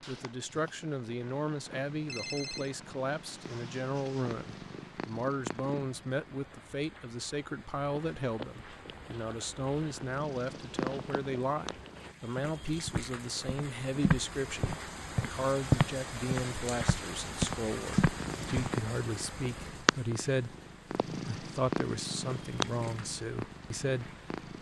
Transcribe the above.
With the destruction of the enormous abbey, the whole place collapsed in a general ruin. The martyrs' bones met with the fate of the sacred pile that held them, and not a stone is now left to tell where they lie. The mantelpiece was of the same heavy description, carved with Jacobean pilasters and scrollwork. Jude could hardly speak, but he said, "I thought there was something wrong, Sue." He said,